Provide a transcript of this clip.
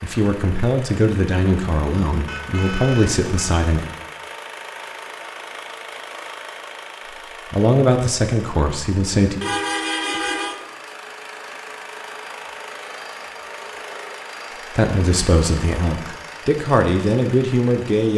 If you are compelled to go to the dining car alone, you will probably sit beside him. Along about the second course, he will say to you, "That will dispose of the elk." Dick Hardy, then a good-humored, gay